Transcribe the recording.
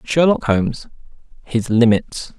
Sherlock Holmes, His Limits.